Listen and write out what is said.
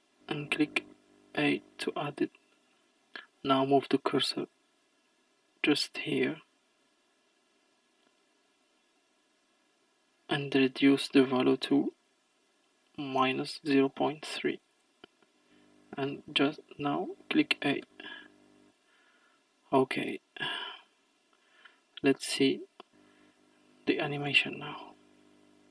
and click A to add it. Now move the cursor just here and reduce the value to -0.3 and just now click A. Okay, let's see the animation now.